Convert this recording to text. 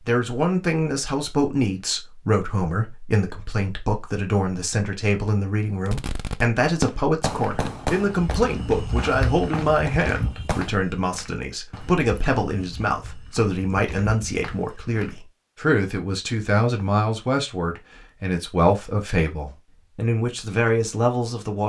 "There's one thing this houseboat needs," wrote Homer in the complaint book that adorned the center table in the reading room, "and that is a poet's corner." "In the complaint book which I hold in my hand," returned Demosthenes, putting a pebble in his mouth so that he might enunciate more clearly. Truth, it was 2,000 miles westward, and its wealth of fable. "And in which the various levels of the water